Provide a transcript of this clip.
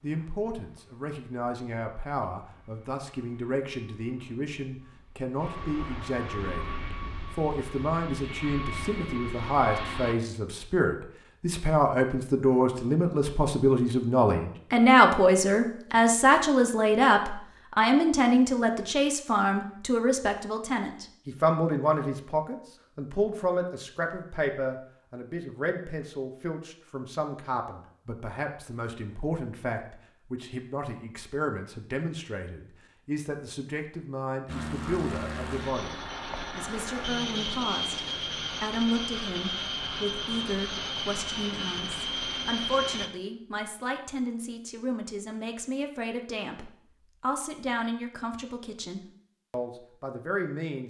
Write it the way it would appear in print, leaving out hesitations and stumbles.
The importance of recognizing our power of thus giving direction to the intuition cannot be exaggerated. For if the mind is attuned to sympathy with the highest phases of spirit, this power opens the doors to limitless possibilities of knowledge. And now, Poyser, as Satchel is laid up, I am intending to let the Chase farm to a respectable tenant. He fumbled in one of his pockets and pulled from it a scrap of paper and a bit of red pencil filched from some carpenter. But perhaps the most important fact, which hypnotic experiments have demonstrated, is that the subjective mind is the builder of the body. As Mr. Irwin paused, Adam looked at him with eager, questioning eyes. Unfortunately, my slight tendency to rheumatism makes me afraid of damp. I'll sit down in your comfortable kitchen. By the very means